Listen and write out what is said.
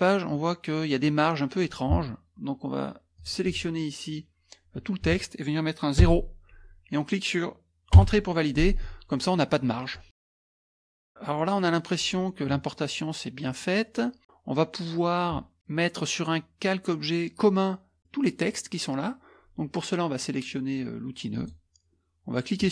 page, on voit qu'il y a des marges un peu étranges, donc on va sélectionner ici tout le texte et venir mettre un 0, et on clique sur Entrée pour valider, comme ça on n'a pas de marge. Alors là on a l'impression que l'importation c'est bien faite, on va pouvoir mettre sur un calque objet commun tous les textes qui sont là, donc pour cela on va sélectionner l'outil nœud, on va cliquer